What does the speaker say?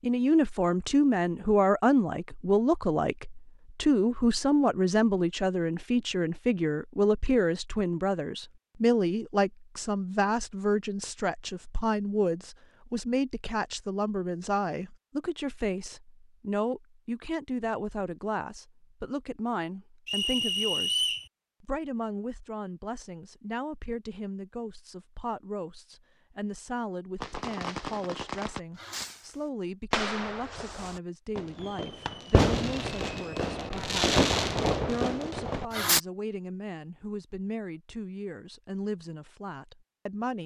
In a uniform, two men who are unlike will look alike. Two who somewhat resemble each other in feature and figure will appear as twin brothers. Milly, like some vast virgin stretch of pine woods, was made to catch the lumberman's eye. "Look at your face. No, you can't do that without a glass, but look at mine, and think of yours." Bright among withdrawn blessings now appeared to him the ghosts of pot roasts, and the salad with tan, polished dressing. Slowly, because in the lexicon of his daily life there was no such word as perhaps. There are no surprises awaiting a man who has been married 2 years and lives in a flat. Had money,